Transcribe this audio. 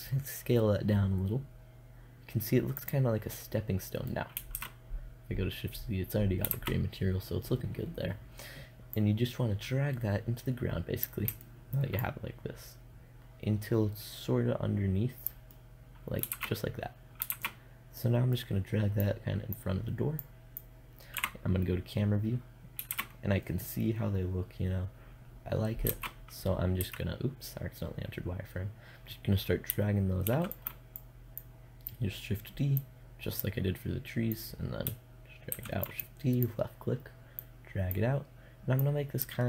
scale that down a little. You can see it looks kind of like a stepping stone now. If I go to Shift C, it's already got the gray material, so it's looking good there. And you just want to drag that into the ground, basically. You have it like this, until it's sort of underneath, like just like that. So now I'm just going to drag that kind of in front of the door. I'm going to go to camera view, and I can see how they look, you know. I like it, so I'm just going to, oops, I accidentally entered wireframe. I'm just going to start dragging those out. Just Shift D, just like I did for the trees, and then just drag it out, Shift D, left click, drag it out. And I'm going to make this kind